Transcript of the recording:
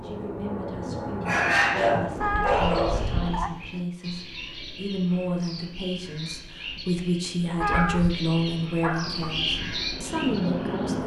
She remembered how Scrooge was at those times and places, even more than the patience with which he had endured long and wearing cares. Suddenly comes